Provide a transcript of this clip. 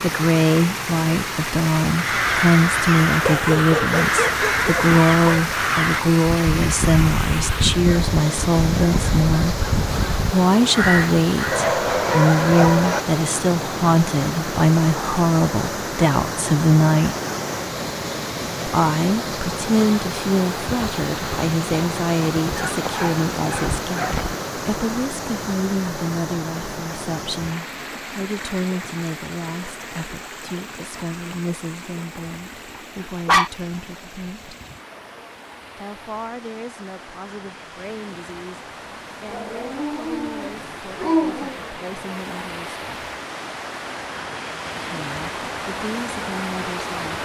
The gray light of dawn comes to me like a deliverance. The glow of a glorious sunrise cheers my soul once more. Why should I wait in a room that is still haunted by my horrible doubts of the night? I pretend to feel flattered by his anxiety to secure me as his guest. At the risk of meeting with another rifle reception, I determined to make a last effort to discover Mrs. Van Born before I returned to the tent. So far, there is no positive brain disease, and there is no news placing him under respect. Now, the things of my mother's life